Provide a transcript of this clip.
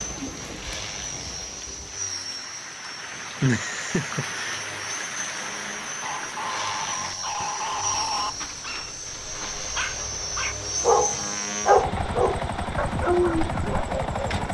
(no speech)